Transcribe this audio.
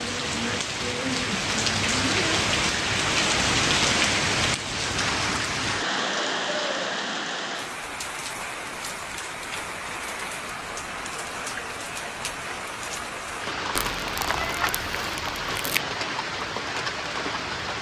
(no speech)